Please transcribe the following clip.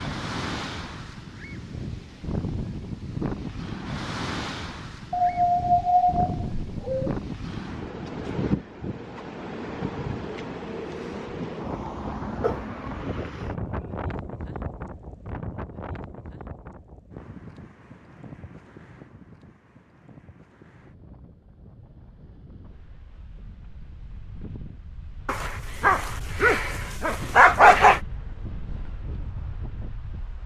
(no speech)